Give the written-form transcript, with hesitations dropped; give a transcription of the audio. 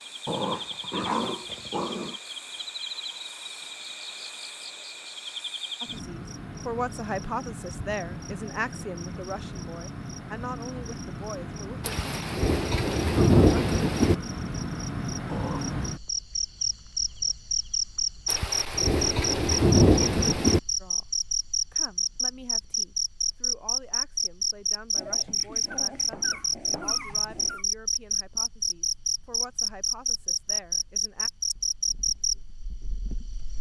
For what's a hypothesis there is an axiom with the Russian boy, and not only with the boys, but with the... Come, let me have tea. Through all the axioms laid down by Russian boys on that subject, all derived from European hypotheses. For what's a hypothesis there is an